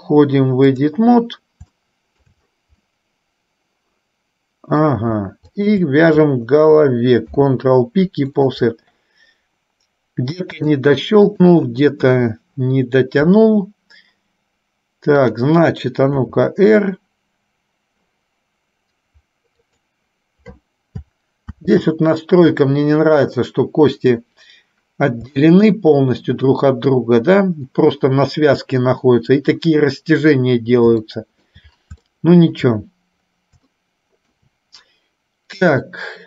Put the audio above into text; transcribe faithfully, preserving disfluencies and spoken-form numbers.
Входим в Edit Mode. Ага. И вяжем к голове. Контрол-P, Keep Offset. Где-то не дощелкнул, где-то не дотянул. Так, значит, а ну-ка, R. Здесь вот настройка, мне не нравится, что кости отделены полностью друг от друга, да, просто на связке находятся, и такие растяжения делаются. Ну ничего. Так.